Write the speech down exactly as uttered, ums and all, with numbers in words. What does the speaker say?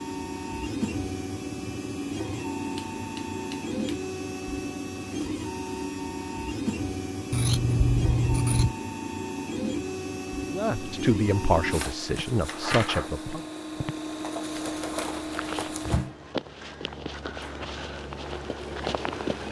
Left to the impartial decision of such a proposal.